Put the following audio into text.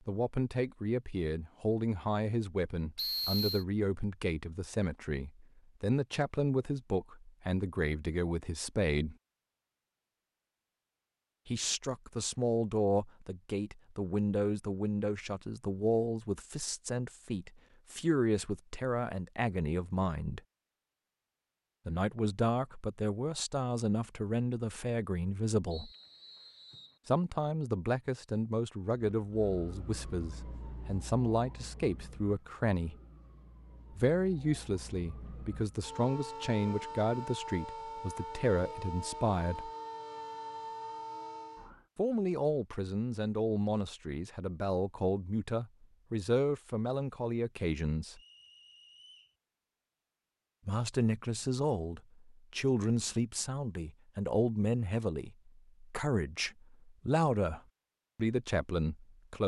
The wapentake reappeared, holding high his weapon, under the reopened gate of the cemetery. Then the chaplain with his book, and the gravedigger with his spade. He struck the small door, the gate, the windows, the window shutters, the walls, with fists and feet, furious with terror and agony of mind. The night was dark, but there were stars enough to render the fair green visible. Sometimes the blackest and most rugged of walls whispers, and some light escapes through a cranny. Very uselessly, because the strongest chain which guarded the street was the terror it inspired. Formerly all prisons and all monasteries had a bell called muta, reserved for melancholy occasions. Master Nicholas is old. Children sleep soundly, and old men heavily. Courage! Louder! Be the chaplain,